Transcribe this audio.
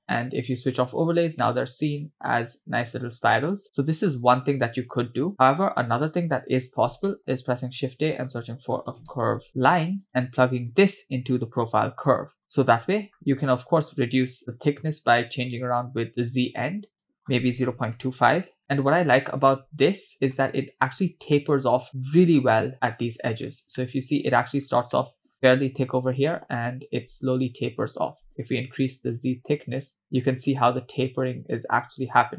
And if you switch off overlays, now they're seen as nice little spirals. So this is one thing that you could do. However, another thing that is possible is pressing Shift-A and searching for a curved line and plugging this into the profile curve. So that way you can of course reduce the thickness by changing around with the Z end, maybe 0.25. And what I like about this is that it actually tapers off really well at these edges. So if you see, it actually starts off fairly thick over here and it slowly tapers off. If we increase the Z thickness, you can see how the tapering is actually happening.